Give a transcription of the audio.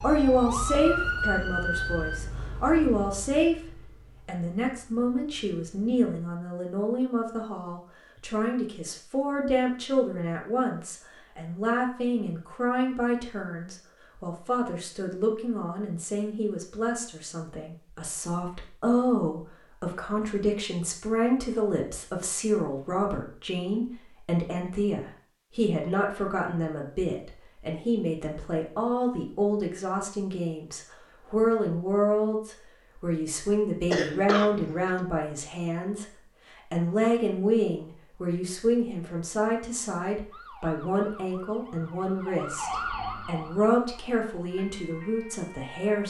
"Are you all safe?" cried Mother's voice. "Are you all safe?" And the next moment she was kneeling on the linoleum of the hall, trying to kiss 4 damp children at once, and laughing and crying by turns, while Father stood looking on and saying he was blessed or something. A soft "oh" of contradiction sprang to the lips of Cyril, Robert, Jane, and Anthea. He had not forgotten them a bit, and he made them play all the old exhausting games, whirling worlds, where you swing the baby round and round by his hands, and leg and wing, where you swing him from side to side by one ankle and one wrist, and rubbed carefully into the roots of the hairs